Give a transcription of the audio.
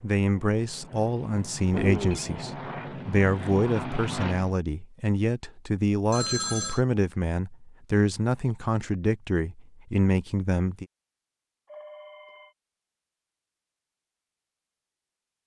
They embrace all unseen agencies. They are void of personality, and yet, to the illogical primitive man, there is nothing contradictory in making them the